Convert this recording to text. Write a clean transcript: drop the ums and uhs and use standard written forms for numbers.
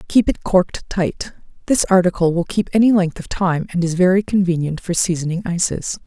Keep it corked tight. This article will keep any length of time and is very convenient for seasoning ices.